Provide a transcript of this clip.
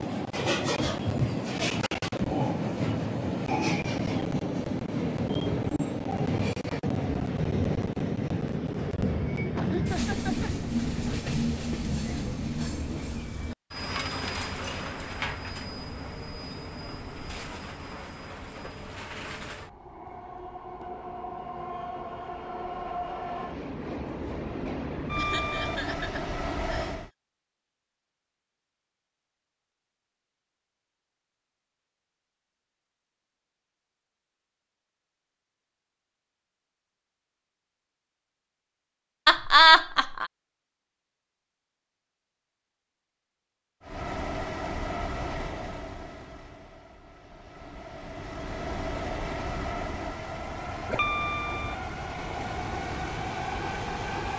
(no speech)